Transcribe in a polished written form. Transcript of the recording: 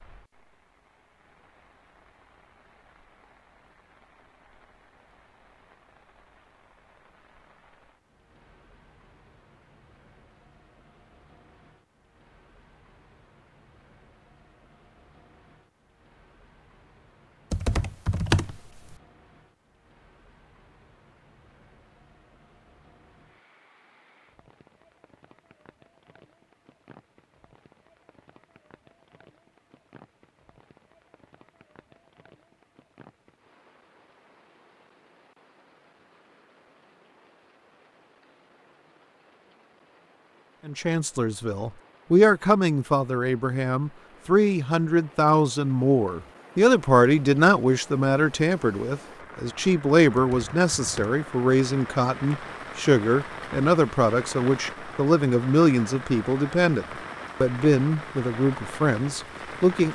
And Chancellorsville. We are coming, Father Abraham. 300,000 more. The other party did not wish the matter tampered with, as cheap labor was necessary for raising cotton, sugar, and other products on which the living of millions of people depended. But Ben, with a group of friends, looking